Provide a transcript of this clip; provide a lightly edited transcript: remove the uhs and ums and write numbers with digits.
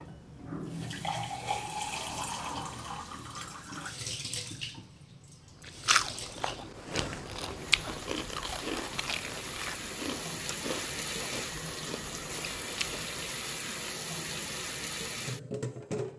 (no speech)